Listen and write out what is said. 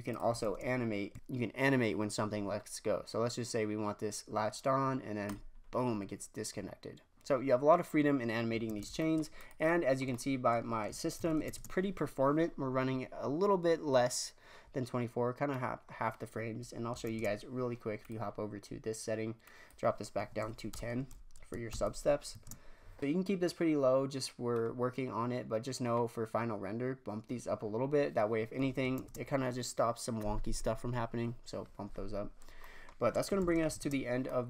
can also animate. You can animate when something lets go. So let's just say we want this latched on, and then boom, it gets disconnected. So you have a lot of freedom in animating these chains, and as you can see by my system, it's pretty performant. We're running a little bit less than 24, kind of half the frames, and I'll show you guys really quick if you hop over to this setting, drop this back down to 10 for your sub steps. So you can keep this pretty low, just we're working on it, but just know for final render, bump these up a little bit. That way, if anything, it kind of just stops some wonky stuff from happening, so bump those up. But that's going to bring us to the end of